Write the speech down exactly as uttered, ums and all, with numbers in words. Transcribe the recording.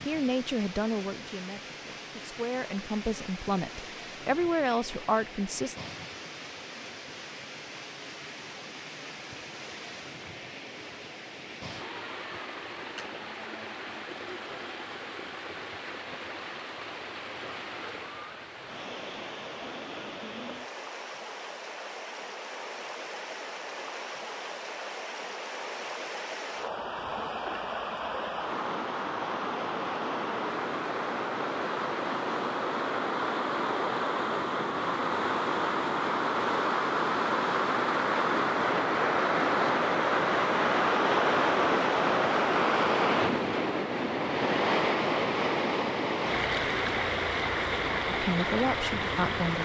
Here nature had done her work geometrically, with square and compass and plummet. Everywhere else her art consisted mechanical option, not going to